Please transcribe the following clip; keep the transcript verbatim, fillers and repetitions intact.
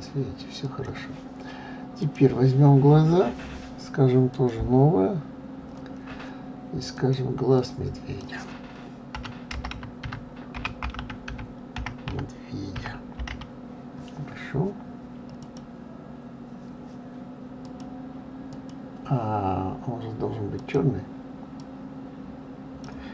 Видите, все хорошо. Теперь возьмем глаза, скажем тоже новое, и скажем глаз медведя. Медведя. Хорошо. А он же должен быть черный.